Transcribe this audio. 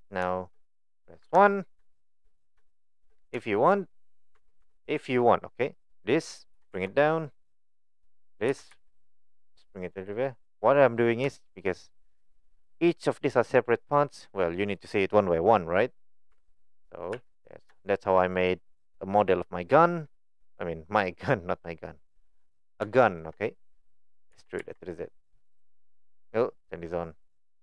Now press 1 if you want. Okay, this, bring it down, this, just bring it everywhere. What I'm doing is, because each of these are separate parts, well, you need to see it one by one, right? So that's how I made a model of my gun. I mean, my gun, not my gun. A gun, okay? Let's do it. That is it. Oh, turn this on.